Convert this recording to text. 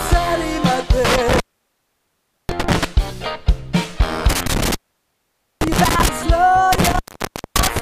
(no speech)